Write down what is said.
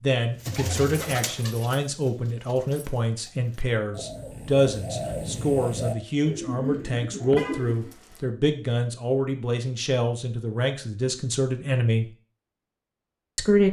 Then, concerted action, the lines opened at alternate points in pairs. Dozens, scores of the huge armored tanks rolled through, their big guns already blazing shells into the ranks of the disconcerted enemy. Screwed